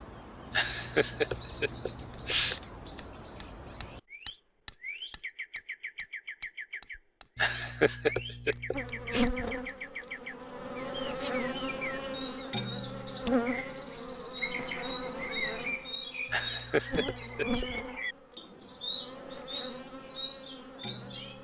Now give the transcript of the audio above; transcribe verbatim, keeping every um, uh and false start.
(no speech)